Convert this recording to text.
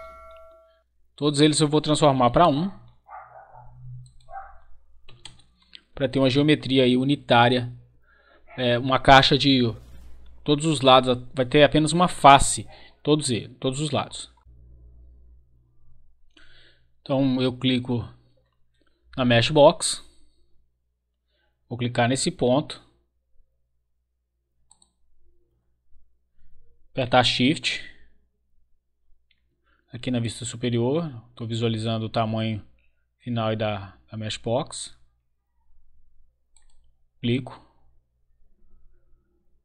Todos eles eu vou transformar para 1. Para ter uma geometria aí unitária. Uma caixa de todos os lados. Vai ter apenas uma face. Todos os lados. Então eu clico na Meshbox. Vou clicar nesse ponto. Apertar Shift. Aqui na vista superior. Estou visualizando o tamanho final da Meshbox. Clico.